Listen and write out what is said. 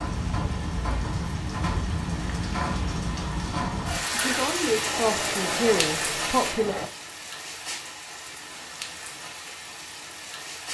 Because on this soft material, popular